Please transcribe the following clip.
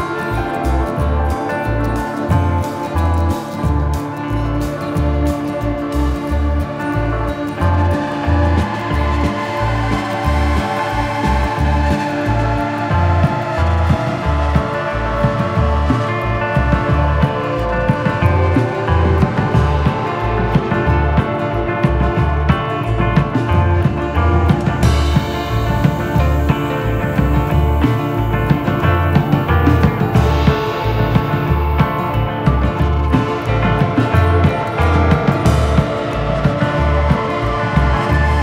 (no speech)